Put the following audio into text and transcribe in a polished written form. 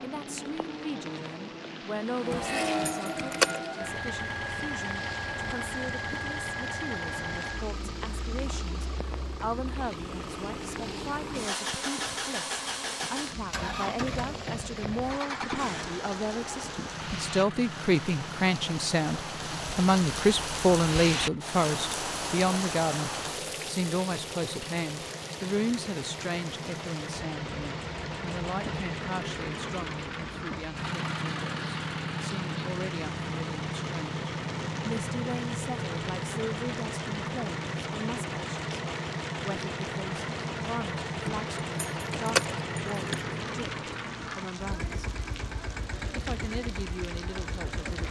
In that serene region, then, where noble sentiments are cultivated in sufficient profusion to conceal the pitiless materialism of thoughts and aspirations, Alvan Hervey and his wife spent 5 years of pure bliss, unclouded by any doubt as to the moral totality of their existence. A stealthy, creeping, crunching sound among the crisp fallen leaves of the forest beyond the garden seemed almost close at hand. The rooms had a strange echoing sound to them, and the light came harshly and strongly through the uncurtained windows, seemed already unfamiliar and strange. Misty rain settled like silvery dust from clothes and mustaches, wetted the face, garnished with blackstone, darkened, watered, dripped from umbrellas. If I can ever give you any little help with